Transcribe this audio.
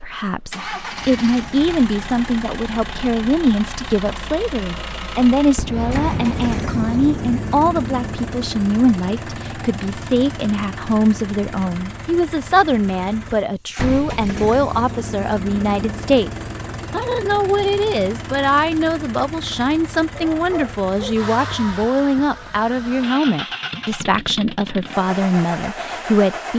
Perhaps it might even be something that would help Carolinians to give up slavery. And then Estrella and Aunt Connie and all the black people she knew and liked could be safe and have homes of their own. He was a Southern man, but a true and loyal officer of the United States. I don't know what it is, but I know the bubbles shine something wonderful as you watch them boiling up out of your helmet. Satisfaction of her father and mother, who had